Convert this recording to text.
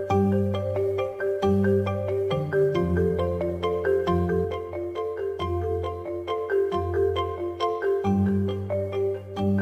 (no speech)